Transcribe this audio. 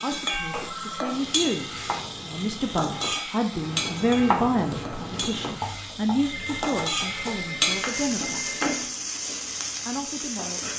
I suppose it's the same with you." Now Mr. Bug had been a very violent politician, and used to prefer some colonies over Democrats, and offered the monarch